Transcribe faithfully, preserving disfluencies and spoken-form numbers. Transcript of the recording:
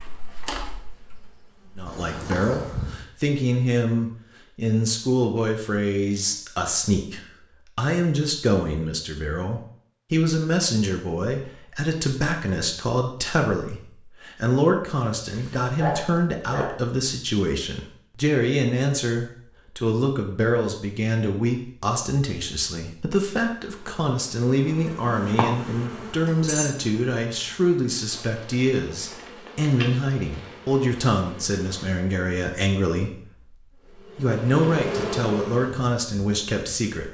not like Farrell, thinking him, in schoolboy phrase, a sneak. "I am just going, Mister Verrill. He was a messenger boy at a tobacconist called Taverley, and Lord Conniston got him turned out of the situation." Jerry, in answer to a look of Beryl's, began to weep ostentatiously. At the fact of Conniston leaving the army, and from Durham's attitude, I shrewdly suspect he is, and in hiding. "Hold your tongue," said Miss Berengaria angrily. "You had no right to tell what Lord Conniston wished kept secret.